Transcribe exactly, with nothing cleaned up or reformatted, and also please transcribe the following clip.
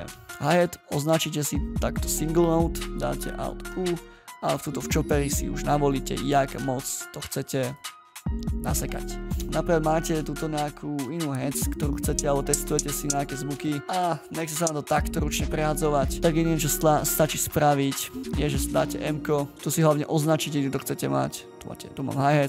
hi-hat, označíte si takto single note, dáte Alt Q a v tuto v choperi si už navolíte, jak moc to chcete nasekať. Napríklad máte túto nejakú inú hec, ktorú chcete, alebo testujete si nejaké zvuky a nechce sa na to takto ručne prehadzovať, tak jedine čo stačí spraviť je, že dáte M-ko, tu si hlavne označíte, kde to chcete mať. Tu, máte, tu mám hi-hat,